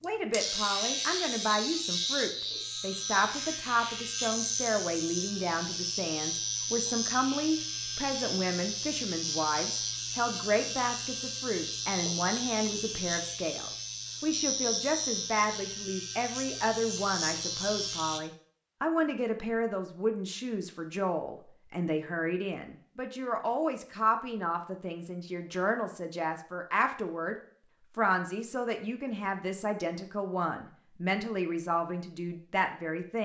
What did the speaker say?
Wait a bit, Polly. I'm going to buy you some fruit. They stopped at the top of the stone stairway leading down to the sands, where some comely peasant women, fishermen's wives, held great baskets of fruit, and in one hand was a pair of scales. We shall feel just as badly to lose every other one, I suppose, Polly. I want to get a pair of those wooden shoes for Joel. And they hurried in. But you are always copying off the things into your journal, said Jasper, afterward, Phronsie, so that you can have this identical one, mentally resolving to do that very thing.